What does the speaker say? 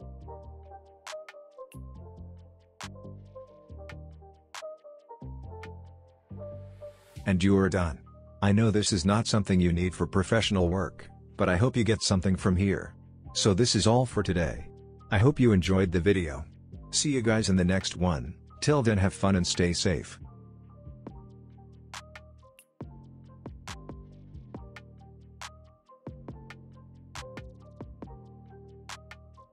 And you are done. I know this is not something you need for professional work, but I hope you get something from here. So this is all for today. I hope you enjoyed the video. See you guys in the next one. Till then, have fun and stay safe.